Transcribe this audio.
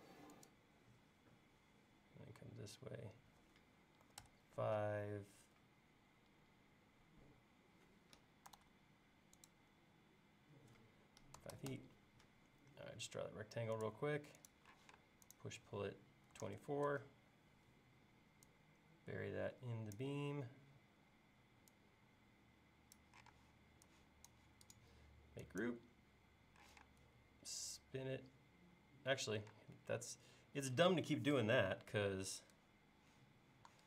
And it comes this way. 5. Feet. All right, just draw that rectangle real quick. Push pull it 24. Bury that in the beam. Make group. Spin it. Actually, it's dumb to keep doing that because